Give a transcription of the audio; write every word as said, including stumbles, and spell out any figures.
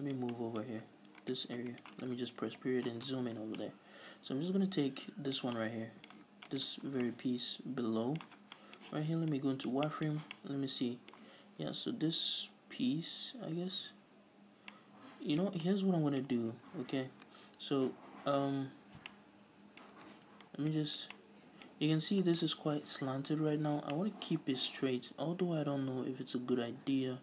Let me move over here, this area. Let me just press period and zoom in over there. So I'm just going to take this one right here, this very piece below. Right here, let me go into wireframe. Let me see. Yeah, so this piece, I guess. You know, here's what I'm going to do, okay? So, um, let me just... You can see this is quite slanted right now. I want to keep it straight, although I don't know if it's a good idea